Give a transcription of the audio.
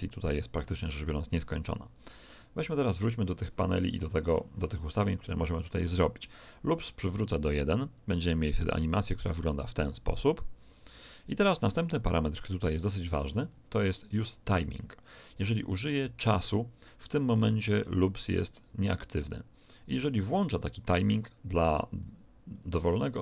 I tutaj jest praktycznie rzecz biorąc nieskończona. Weźmy teraz, wróćmy do tych paneli i do tych ustawień, które możemy tutaj zrobić. Loops przywrócę do 1, będziemy mieli wtedy animację, która wygląda w ten sposób. I teraz następny parametr, który tutaj jest dosyć ważny, to jest use timing. Jeżeli użyję czasu, w tym momencie loops jest nieaktywny. I jeżeli włączę taki timing dla